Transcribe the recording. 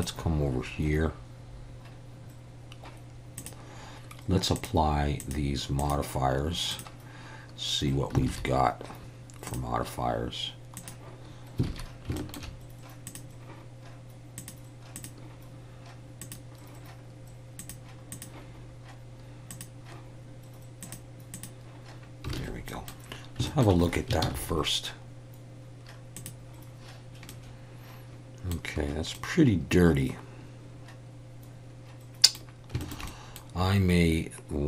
Let's come over here. Let's apply these modifiers. See what we've got for modifiers. There we go. Let's have a look at that first. Okay, that's pretty dirty. I may